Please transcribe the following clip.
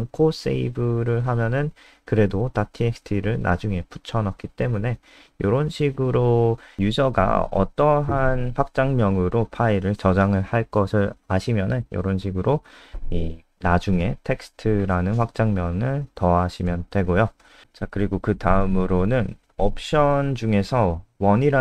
않고 세이브를 하면은 그래도 .txt를 나중에 붙여넣기 때문에 이런 식으로 유저가 어떠한 확장명으로 파일을 저장을 할 것을 아시면은 이런 식으로 나중에 텍스트라는 확장명을 더하시면 되고요. 자, 그리고 그 다음으로는 옵션 중에서 원이라는